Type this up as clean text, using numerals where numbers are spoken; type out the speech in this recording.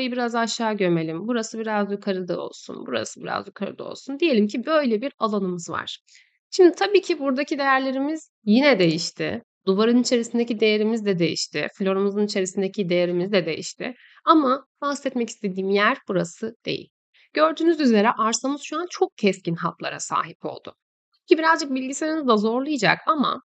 biraz aşağı gömelim, burası biraz yukarıda olsun, burası biraz yukarıda olsun. Diyelim ki böyle bir alanımız var. Şimdi tabii ki buradaki değerlerimiz yine değişti. Duvarın içerisindeki değerimiz de değişti. Florumuzun içerisindeki değerimiz de değişti. Ama bahsetmek istediğim yer burası değil. Gördüğünüz üzere arsamız şu an çok keskin hatlara sahip oldu. Ki birazcık bilgisayarınızı da zorlayacak ama